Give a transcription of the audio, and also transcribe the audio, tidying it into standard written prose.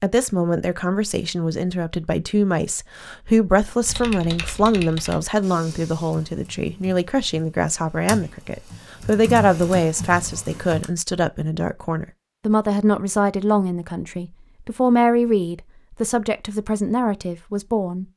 At this moment, their conversation was interrupted by 2 mice, who, breathless from running, flung themselves headlong through the hole into the tree, nearly crushing the grasshopper and the cricket, though they got out of the way as fast as they could and stood up in a dark corner. The mother had not resided long in the country before Mary Read, the subject of the present narrative, was born.